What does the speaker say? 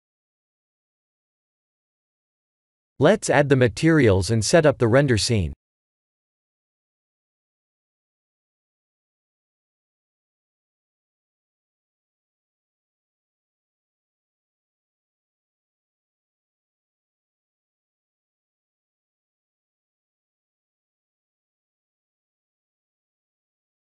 Let's add the materials and set up the render scene.